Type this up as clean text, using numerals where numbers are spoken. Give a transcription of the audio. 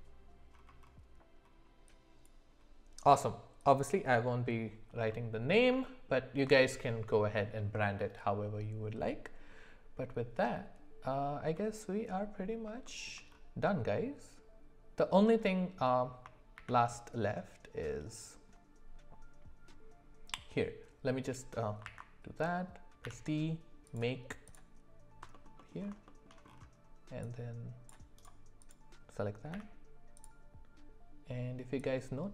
Awesome. Obviously, I won't be writing the name, but you guys can go ahead and brand it however you would like. But with that, I guess we are pretty much done, guys. The only thing last left is here. Let me just do that. SD make here, and then select that. And if you guys note,